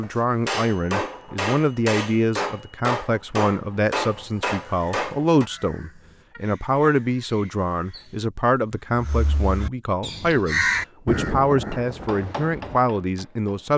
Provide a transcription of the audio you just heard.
drawing iron is one of the ideas of the complex one of that substance we call a lodestone, and a power to be so drawn is a part of the complex one we call iron, which powers pass for inherent qualities in those substances.